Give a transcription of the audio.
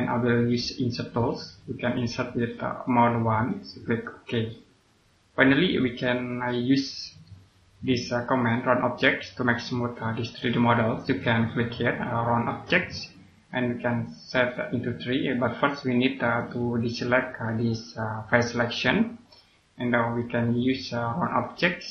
I will use insert tools. We can insert with amount 1, so click OK. Finally, we can use this command run objects to make smooth these 3D models. You can click here, run objects, and we can set into 3. But first, we need to deselect this face selection, and we can use run objects.